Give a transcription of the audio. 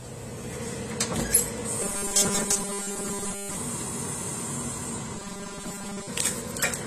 (no speech)